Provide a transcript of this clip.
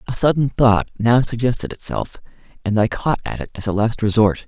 A sudden thought now suggested itself, and I caught at it as a last resort.